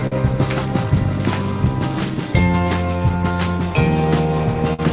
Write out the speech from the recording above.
(no speech)